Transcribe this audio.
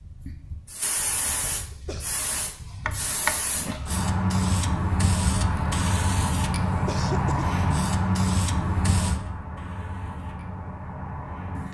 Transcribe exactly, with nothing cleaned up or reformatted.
(no speech)